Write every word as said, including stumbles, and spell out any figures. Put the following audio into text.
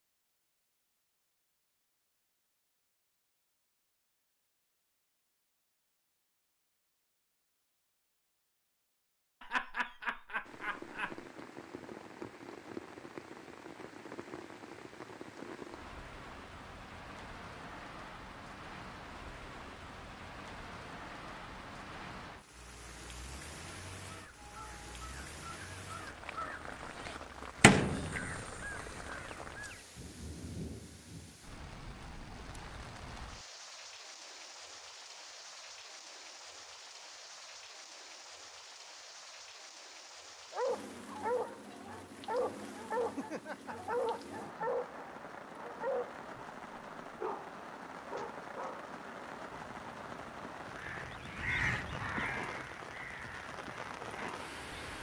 (no speech)